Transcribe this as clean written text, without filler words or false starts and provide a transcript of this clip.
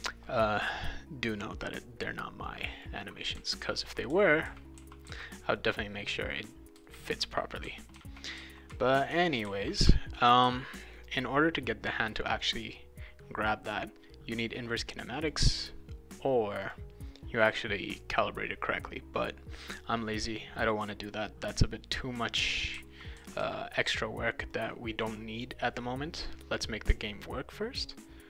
do note that they're not my animations, because if they were, I would definitely make sure it fits properly. But anyways, in order to get the hand to actually grab that, you need inverse kinematics, or you actually calibrate it correctly. But I'm lazy, I don't want to do that. That's a bit too much extra work that we don't need at the moment. Let's make the game work first.